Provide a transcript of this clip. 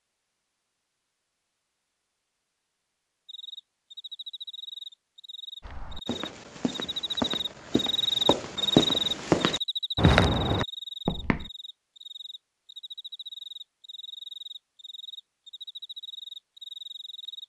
(no speech)